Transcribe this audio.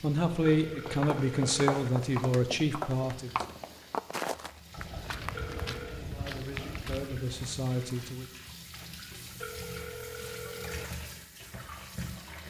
Unhappily, it cannot be concealed that he bore a chief part in the society to which